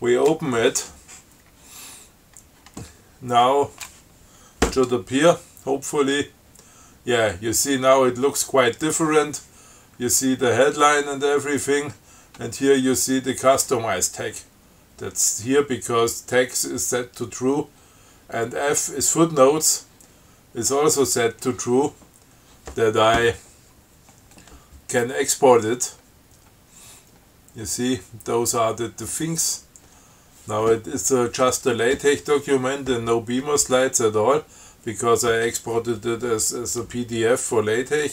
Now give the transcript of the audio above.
We open it. Now it should appear, hopefully. Yeah, you see now it looks quite different. You see the headline and everything, and here you see the customized tag. That's here because text is set to true, and F is footnotes is also set to true, that I can export it. You see, those are the things. Now it is just a LaTeX document and no Beamer slides at all, because I exported it as a PDF for LaTeX.